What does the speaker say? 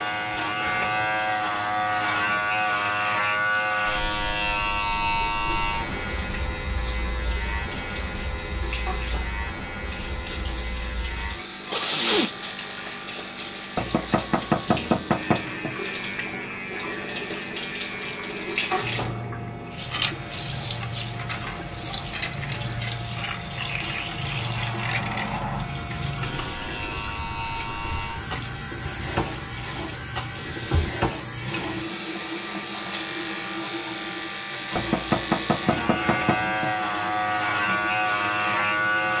(no speech)